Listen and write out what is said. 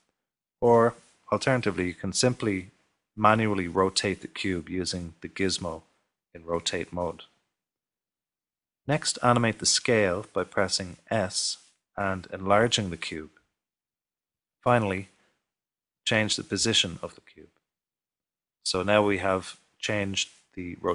Or alternatively, you can simply manually rotate the cube using the gizmo in rotate mode. Next, animate the scale by pressing S and enlarging the cube. Finally, change the position of the cube. So now we have changed the rotation